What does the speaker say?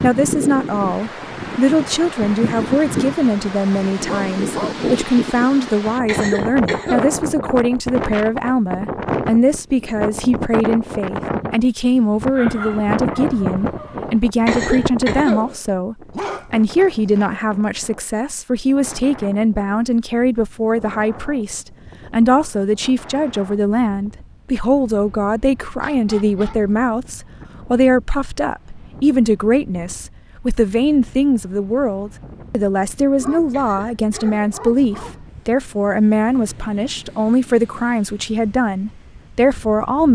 Now this is not all. Little children do have words given unto them many times, which confound the wise and the learned. Now this was according to the prayer of Alma, and this because he prayed in faith. And he came over into the land of Gideon, and began to preach unto them also. And here he did not have much success, for he was taken and bound and carried before the high priest, and also the chief judge over the land. Behold, O God, they cry unto thee with their mouths, while they are puffed up, even to greatness, with the vain things of the world. Nevertheless, there was no law against a man's belief. Therefore a man was punished only for the crimes which he had done. Therefore all